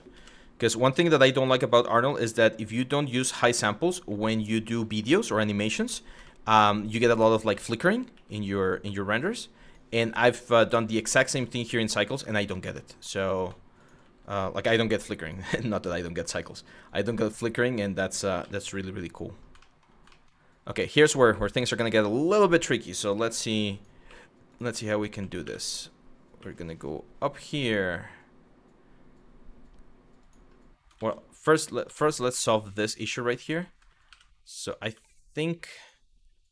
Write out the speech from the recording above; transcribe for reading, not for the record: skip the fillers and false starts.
Because one thing that I don't like about Arnold is that if you don't use high samples when you do videos or animations, you get a lot of like flickering in your renders. And I've done the exact same thing here in Cycles, and I don't get it. So like I don't get flickering. Not that I don't get Cycles. I don't get flickering, and that's really, really cool. Okay, here's where things are gonna get a little bit tricky. So let's see how we can do this. We're gonna go up here. Well, first let's solve this issue right here. So I think